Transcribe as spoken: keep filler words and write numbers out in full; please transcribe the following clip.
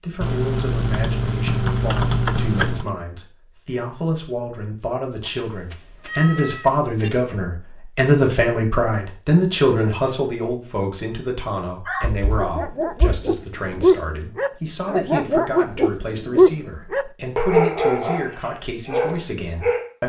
Different worlds of imagination revolved in the two men's minds. Theophilus Waldron thought of the children, and of his father, the governor, and of the family pride. Then the children hustled the old folks into the tonneau, and they were off, just as the train started. He saw that he had forgotten to replace the receiver, and putting it to his ear caught Casey's voice again.